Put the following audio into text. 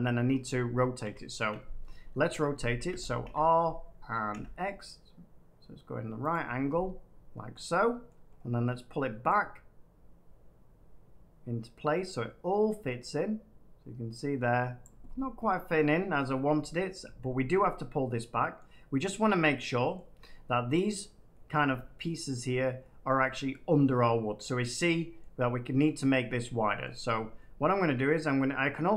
and then I need to rotate it. So let's rotate it. So R and X. So it's going in the right angle like so, and then let's pull it back into place so it all fits in. So you can see there, not quite fitting in as I wanted it, but we do have to pull this back. We just want to make sure that these kind of pieces here are actually under our wood. So we see that we need to make this wider. So what I'm going to do is I can also